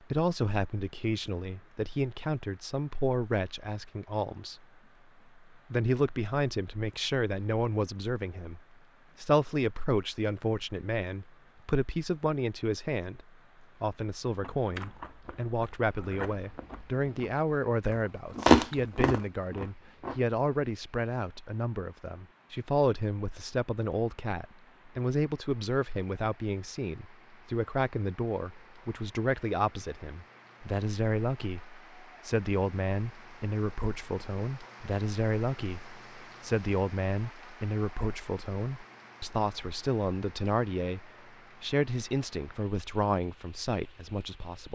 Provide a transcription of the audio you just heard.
It also happened occasionally that he encountered some poor wretch asking alms. Then he looked behind him to make sure that no one was observing him, stealthily approached the unfortunate man, put a piece of money into his hand, often a silver coin, and walked rapidly away. During the hour or thereabouts that he had been in the garden he had already spread out a number of them. She followed him with the step of an old cat, and was able to observe him without being seen, through a crack in the door, which was directly opposite him. "That is very lucky," said the old man, in a reproachful tone. "That is very lucky," said the old man, in a reproachful tone. His thoughts were still on the Thénardier, shared his instinct for withdrawing from sight as much as possible.